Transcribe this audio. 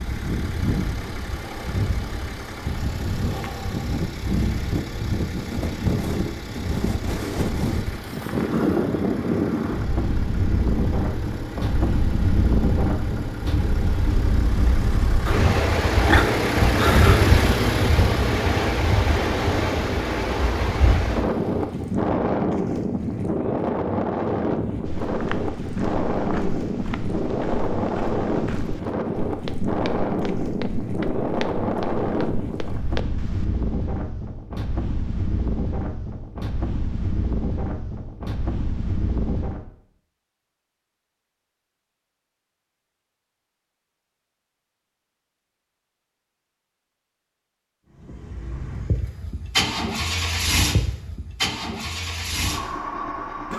(no speech)